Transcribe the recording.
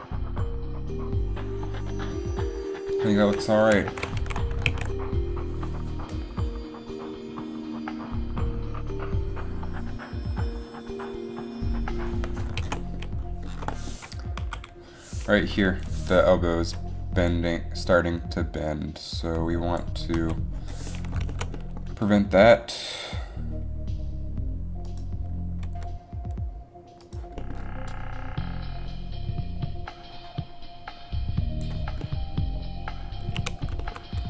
I think that looks alright. Right here, the elbow is starting to bend, so we want to prevent that.